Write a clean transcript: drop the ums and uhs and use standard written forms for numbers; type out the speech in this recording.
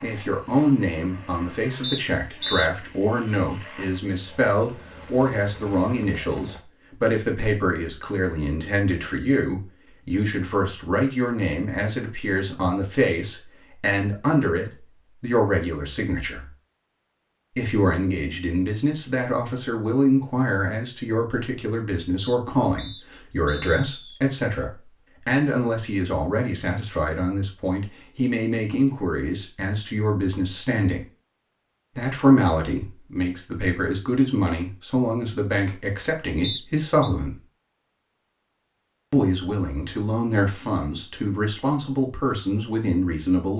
If your own name on the face of the check, draft, or note is misspelled or has the wrong initials, but if the paper is clearly intended for you, you should first write your name as it appears on the face and under it, your regular signature. If you are engaged in business, that officer will inquire as to your particular business or calling, your address, etc. And unless he is already satisfied on this point, he may make inquiries as to your business standing. That formality makes the paper as good as money so long as the bank accepting it is solvent. Always willing to loan their funds to responsible persons within reasonable